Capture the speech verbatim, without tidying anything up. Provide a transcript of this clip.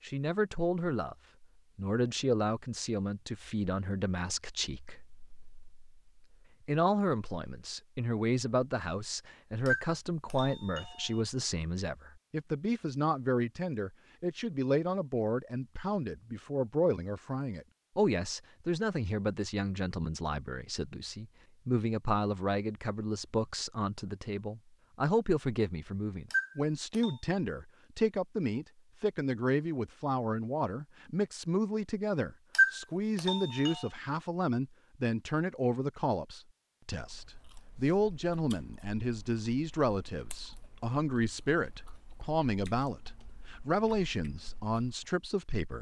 She never told her love, nor did she allow concealment to feed on her damask cheek. In all her employments, in her ways about the house, and her accustomed quiet mirth, she was the same as ever. If the beef is not very tender, it should be laid on a board and pounded before broiling or frying it. "Oh yes, there's nothing here but this young gentleman's library," said Lucy, moving a pile of ragged, coverless books onto the table. "I hope you'll forgive me for moving." When stewed tender, take up the meat, thicken the gravy with flour and water, mix smoothly together. Squeeze in the juice of half a lemon, then turn it over the collops. Test. The old gentleman and his diseased relatives. A hungry spirit, palming a ballot. Revelations on strips of paper.